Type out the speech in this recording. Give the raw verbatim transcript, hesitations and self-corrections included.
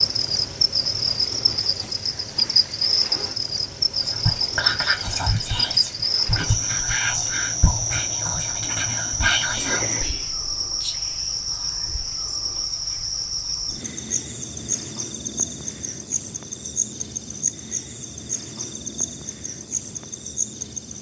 (no speech)